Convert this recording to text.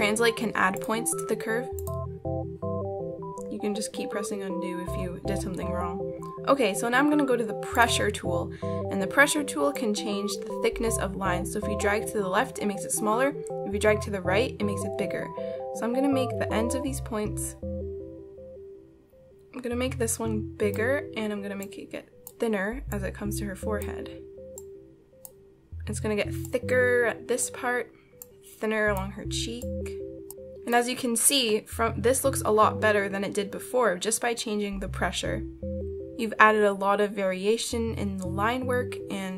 Translate can add points to the curve. You can just keep pressing undo if you did something wrong. Okay, so now I'm going to go to the pressure tool, and the pressure tool can change the thickness of lines. So if you drag to the left, it makes it smaller. If you drag to the right, it makes it bigger. So I'm going to make the ends of these points, I'm going to make this one bigger, and I'm going to make it get thinner as it comes to her forehead. It's going to get thicker at this part, thinner along her cheek. And as you can see, this looks a lot better than it did before just by changing the pressure. You've added a lot of variation in the line work, and